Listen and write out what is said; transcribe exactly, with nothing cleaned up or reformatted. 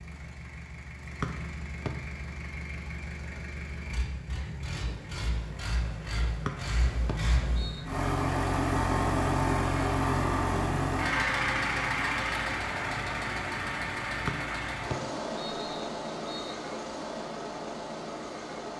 (no speech)